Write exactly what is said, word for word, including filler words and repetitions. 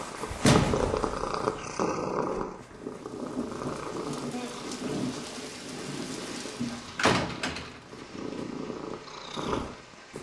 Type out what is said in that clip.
(no speech)